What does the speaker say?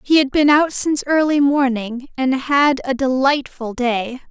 He had been out since early morning and had a delightful day.